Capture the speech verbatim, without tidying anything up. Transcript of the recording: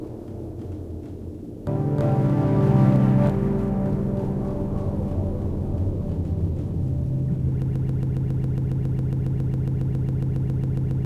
(no speech)